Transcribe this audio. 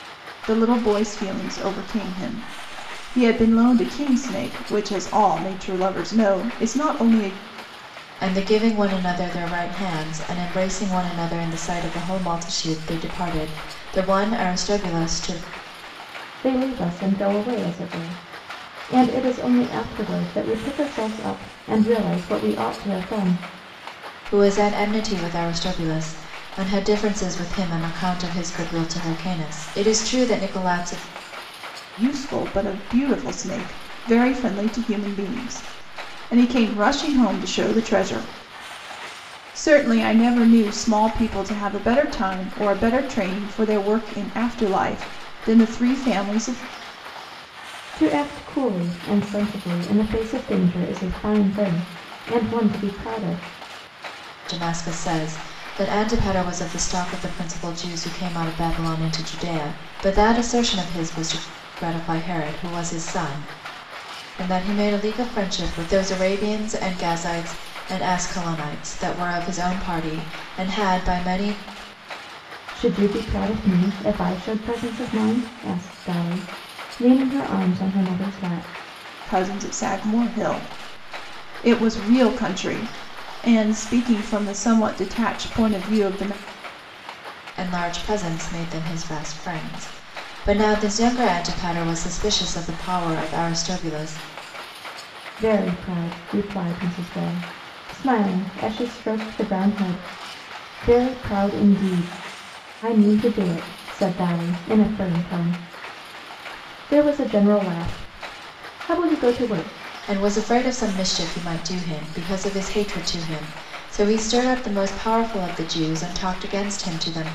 The little boy's feelings overcame him. He had been loaned a king snake, which, as all nature lovers know, is not only a... And the giving one another their right hands, and embracing one another in the sight of the whole multitude, they departed, the one Aristobulus to... They leave us and go away, as it were. And it is only afterward that we pick ourselves up and realize what we ought to have done. Who was at enmity with Aristobulus, and had differences with him on account of his goodwill to Hyrcanus. It is true that Nicolaus... Useful, but a beautiful snake, very friendly to human beings. And he came rushing home to show the treasure. Certainly I never knew small people to have a better time or a better training for their work in afterlife than the three families of... To act coolly and sensibly in the face of danger is a fine thing, and one to be proud of. Damascus says that Antipater was of the stock of the principal Jews who came out of Babylon into Judea, but that assertion of his was to gratify Herod, who was his son, and that he made a league of friendship with those Arabians and Gazites and Ascalonites that were of his own party, and had by many... Should you be proud of me if I showed presence of mind? Asked Dolly, leaning her arms on her mother's lap. Cousins at Sagamore Hill. It was real country, and speaking from the somewhat detached point of view of the... And large presents made them his best friends. But now this younger Antipater was suspicious of the power of Aristobulus. Very proud, replied Mrs. Gray, smiling as she stroked the brown head. Very proud indeed. I mean to do it, said Dolly in a firm tone. There was a general laugh. How will you go to work? And was afraid of some mischief he might do him, because of his hatred to him. So he stirred up the most powerful of the Jews, and talked against him to them